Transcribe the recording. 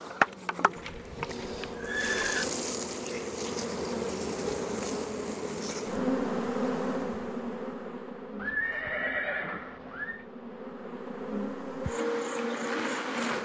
(no speech)